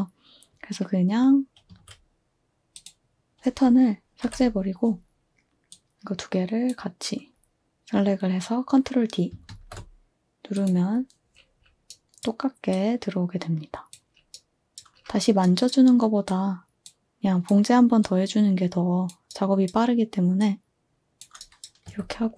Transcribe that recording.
그래서 그냥 패턴을 삭제해버리고 이거 두 개를 같이 셀렉을 해서 컨트롤 D 누르면 똑같게 들어오게 됩니다. 다시 만져주는 것보다 그냥 봉제 한 번 더 해주는 게 더 작업이 빠르기 때문에 이렇게 하고